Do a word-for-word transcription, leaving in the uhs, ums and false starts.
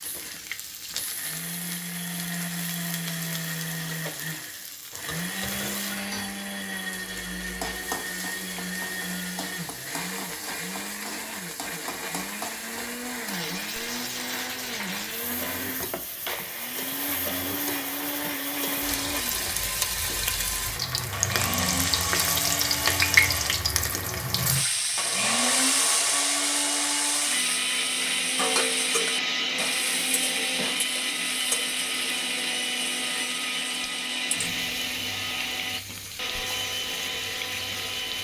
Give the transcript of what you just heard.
(no speech)